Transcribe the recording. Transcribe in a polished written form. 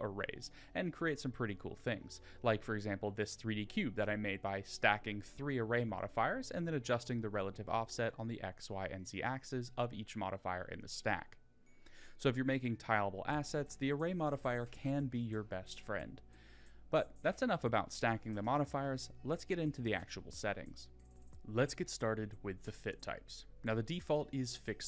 arrays and create some pretty cool things. Like, for example, this 3D cube that I made by stacking 3 array modifiers and then adjusting the relative offset on the X, Y, and Z axes of each modifier in the stack. So if you're making tileable assets, the array modifier can be your best friend. But that's enough about stacking the modifiers. Let's get into the actual settings. Let's get started with the fit types. Now the default is fixed